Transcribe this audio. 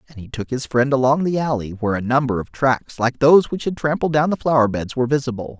and he took his friend along the alley where a number of tracks like those which had trampled down the flower beds were visible.